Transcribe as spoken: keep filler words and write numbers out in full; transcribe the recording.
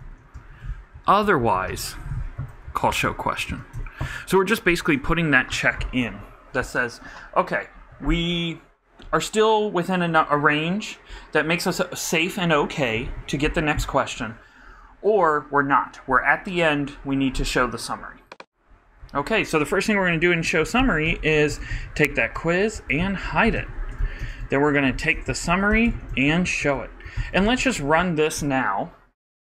Otherwise, call show question. So we're just basically putting that check in that says, okay, we are still within a, a range that makes us safe and okay to get the next question, or we're not. We're at the end, we need to show the summary. Okay, so the first thing we're going to do in show summary is take that quiz and hide it. Then we're going to take the summary and show it. And let's just run this now.